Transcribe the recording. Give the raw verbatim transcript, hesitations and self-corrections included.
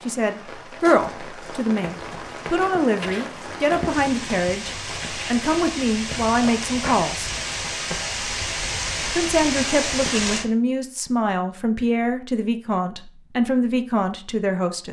She said, "Girl," to the maid, "put on a livery, get up behind the carriage, and come with me while I make some calls." Prince Andrew kept looking with an amused smile from Pierre to the Vicomte, and from the Vicomte to their hostess.